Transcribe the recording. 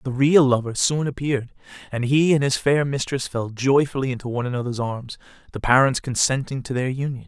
The real lover soon appeared, and he and his fair mistress fell joyfully into one another's arms, the parents consenting to their union.